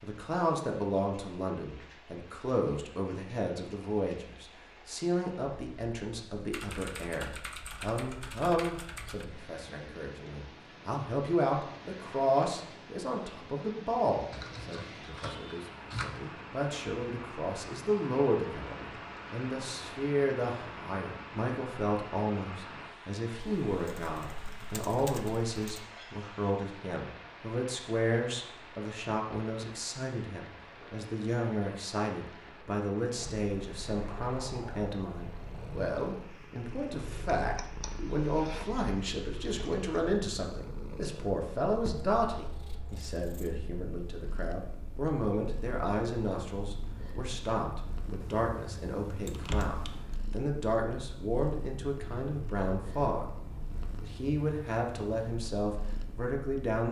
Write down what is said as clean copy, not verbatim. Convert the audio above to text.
The clouds that belonged to London had closed over the heads of the voyagers, sealing up the entrance of the upper air. Come, said the professor encouragingly. I'll help you out. The cross is on top of the ball, said Professor Lucy. But surely the cross is the lower development, and the sphere the higher. Michael felt almost as if he were a god, and all the voices were hurled at him. The lit squares of the shop windows excited him, as the young are excited by the lit stage of some promising pantomime. Well, in point of fact, when your flying ship is just going to run into something, this poor fellow is dotty, he said good-humoredly to the crowd. For a moment, their eyes and nostrils were stopped with darkness and opaque cloud. Then the darkness warmed into a kind of brown fog. He would have to let himself vertically down